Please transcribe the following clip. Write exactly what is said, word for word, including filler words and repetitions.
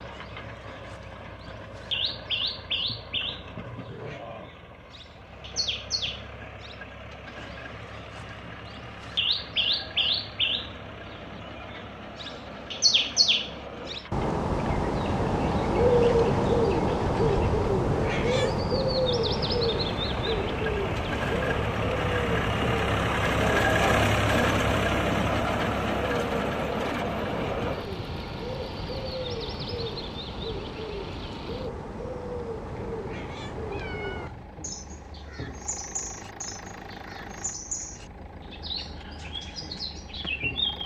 (no speech)